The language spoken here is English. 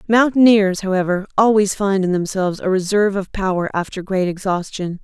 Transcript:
Mountaineers, however, always find in themselves a reserve of power after great exhaustion.